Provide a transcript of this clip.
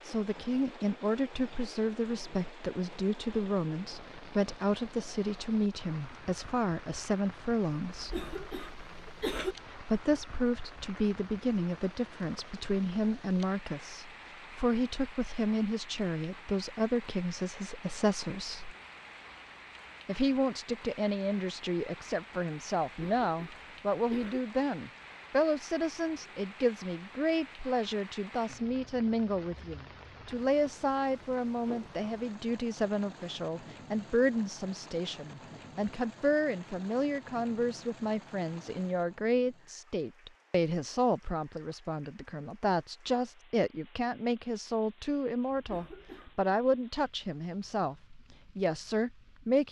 So the king, in order to preserve the respect that was due to the Romans, went out of the city to meet him, as far as 7 furlongs. But this proved to be the beginning of the difference between him and Marcus, for he took with him in his chariot those other kings as his assessors. If he won't stick to any industry except for himself now, what will he do then? Fellow citizens, it gives me great pleasure to thus meet and mingle with you, to lay aside for a moment the heavy duties of an official and burdensome station, and confer in familiar converse with my friends in your great state. Made his soul, promptly responded the colonel. That's just it. You can't make his soul too immortal, but I wouldn't touch him himself. Yes, sir, make